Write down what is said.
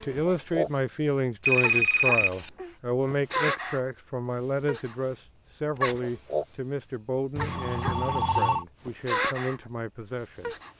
To illustrate my feelings during this trial, I will make extracts from my letters addressed severally to Mr. Bowden and another friend, which had come into my possession.